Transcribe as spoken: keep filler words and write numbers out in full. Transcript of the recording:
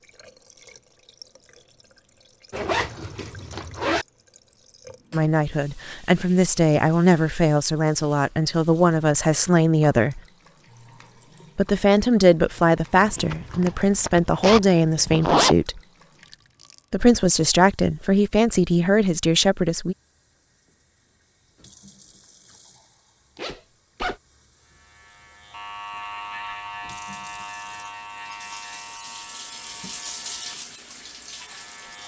my knighthood, and from this day I will never fail Sir Launcelot until the one of us has slain the other." But the phantom did but fly the faster, and the prince spent the whole day in this vain pursuit. The prince was distracted, for he fancied he heard his dear shepherdess weep.